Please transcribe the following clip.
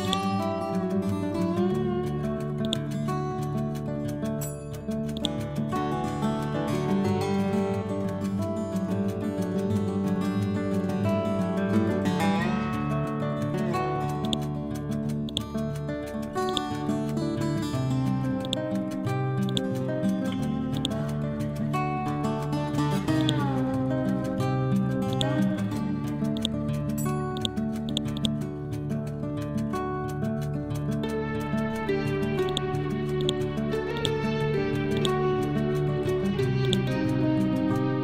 (no speech)